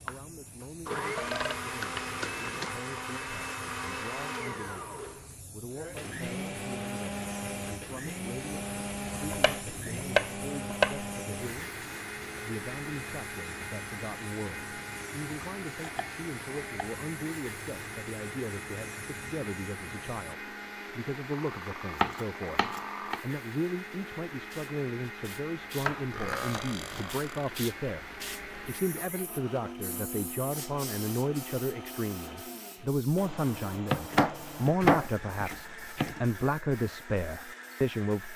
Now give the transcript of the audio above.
Around this lonely with a warp like that, and from its radius, the abandoned shockwave of that forgotten world. He was inclined to think that she and Felicity were unduly obsessed by the idea that they had to stick together because of the child, because of the look of the thing, and so forth. And that really each might be struggling against a very strong impulse indeed to break off the affair. It seemed evident to the doctor that they jarred upon and annoyed each other extremely. There was more sunshine then, more laughter perhaps, and blacker despair. Fishing will